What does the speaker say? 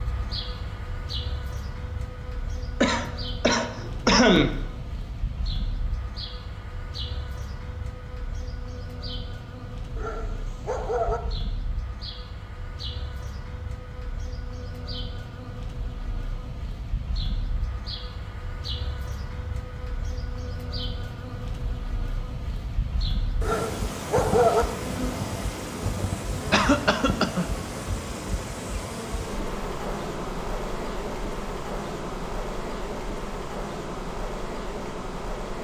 (no speech)